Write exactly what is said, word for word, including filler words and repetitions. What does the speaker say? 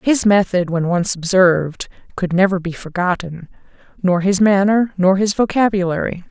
His method, when once observed, could never be forgotten, nor his manner, nor his vocabulary.